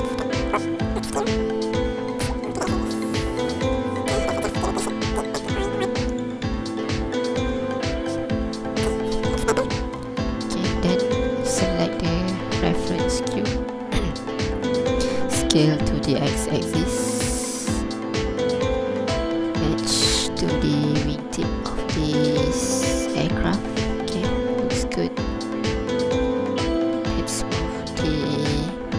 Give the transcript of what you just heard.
Scale to the x-axis, match to the wingtip of this aircraft. Okay, looks good. Let's move the